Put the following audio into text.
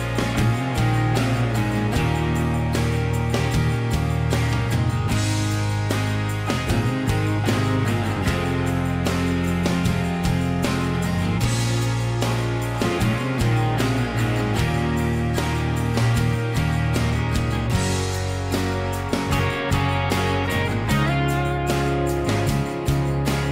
(no speech)